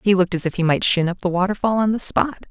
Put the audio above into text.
He looked as if he might shin up the waterfall on the spot.